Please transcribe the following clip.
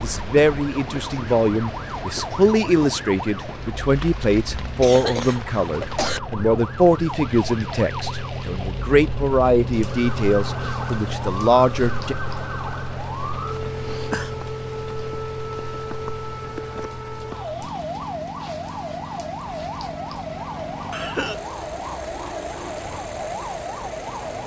This very interesting volume is fully illustrated with 20 plates, 4 of them colored, and more than 40 figures in the text, showing a great variety of details from which the larger